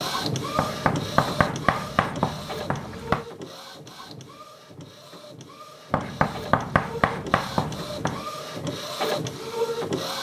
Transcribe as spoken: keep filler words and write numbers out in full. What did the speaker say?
(no speech)